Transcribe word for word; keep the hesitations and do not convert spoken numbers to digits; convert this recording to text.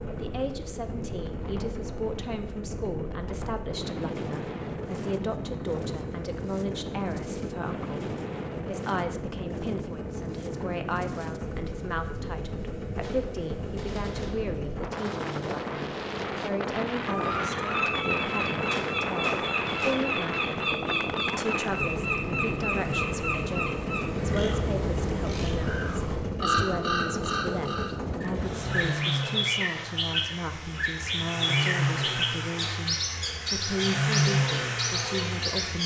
At the age of seventeen, Edith was brought home from school and established at Luckenough as the adopted daughter and acknowledged heiress of her uncle. His eyes became pinpoints under his grey eyebrows, and his mouth tightened. At fifteen, he began to weary of the teething of Luckenough, worried only by the restraint of the academy to return. Falling in quickly, the two travellers had complete directions for their journey, as well as papers to help their memories as to where the news was to be left. Albert's face was too sad to lighten up into a smile at all this preparation, but he thought of it, as he had often